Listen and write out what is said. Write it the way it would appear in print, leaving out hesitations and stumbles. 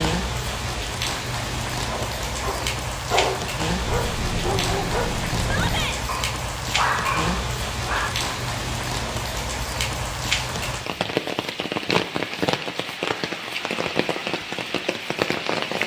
(no speech)